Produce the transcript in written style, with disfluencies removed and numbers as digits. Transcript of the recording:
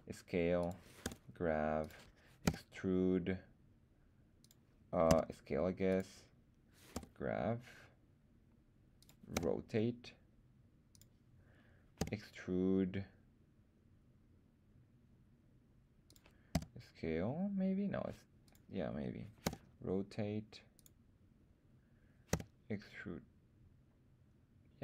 scale, grab, extrude, scale, I guess, grab, rotate, extrude, scale, maybe? No, it's, yeah, maybe. Rotate, extrude.